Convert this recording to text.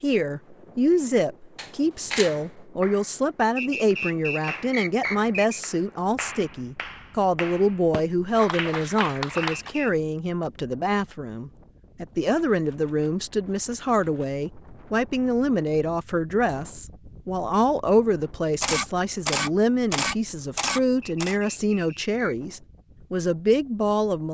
Here, use zip. Keep still, or you'll slip out of the apron you're wrapped in and get my best suit all sticky," called the little boy who held him in his arms and was carrying him up to the bathroom. At the other end of the room stood Mrs. Hardaway, wiping the lemonade off her dress, while all over the place with slices of lemon and pieces of fruit and maraschino cherries was a big ball of